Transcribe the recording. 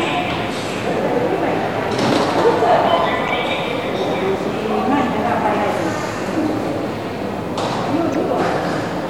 (no speech)